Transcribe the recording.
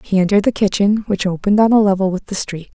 He entered the kitchen, which opened on a level with the street.